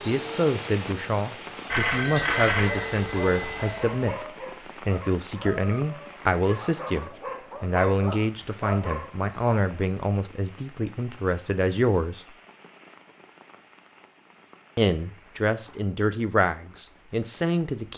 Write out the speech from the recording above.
"Be it so," said Beauchamp. "If you must have me descend to earth, I submit; and if you will seek your enemy, I will assist you, and I will engage to find him, my honour being almost as deeply interested as yours." Dressed in dirty rags, and saying to the